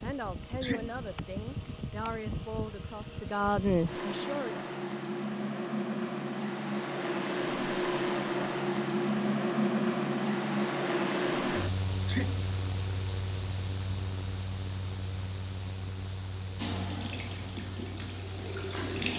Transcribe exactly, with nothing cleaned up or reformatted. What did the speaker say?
And I'll tell you another thing. Darius bowled across the garden. Sure.